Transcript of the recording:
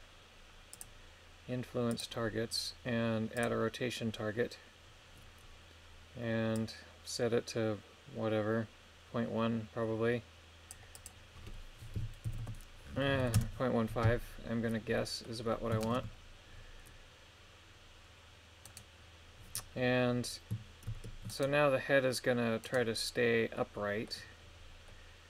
influence targets and add a rotation target and set it to whatever, 0.1 probably. 0.15 I'm gonna guess is about what I want. And so now the head is gonna try to stay upright,